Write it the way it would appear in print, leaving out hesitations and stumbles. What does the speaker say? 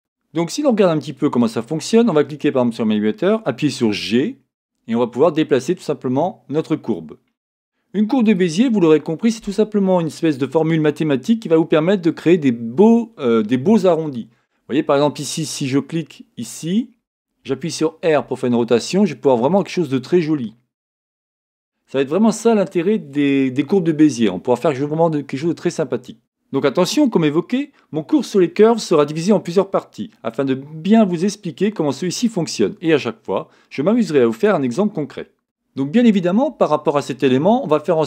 Donc si l'on regarde un petit peu comment ça fonctionne, on va cliquer par exemple sur Manipulateur, appuyer sur G, et on va pouvoir déplacer tout simplement notre courbe. Une courbe de Bézier, vous l'aurez compris, c'est tout simplement une espèce de formule mathématique qui va vous permettre de créer des beaux arrondis. Vous voyez par exemple ici, si je clique ici, j'appuie sur R pour faire une rotation, je vais pouvoir vraiment quelque chose de très joli. Ça va être vraiment ça l'intérêt des courbes de Bézier. On pourra faire vraiment quelque chose de très sympathique. Donc attention, comme évoqué, mon cours sur les curves sera divisé en plusieurs parties, afin de bien vous expliquer comment celui-ci fonctionne. Et à chaque fois, je m'amuserai à vous faire un exemple concret. Donc bien évidemment, par rapport à cet élément, on va faire en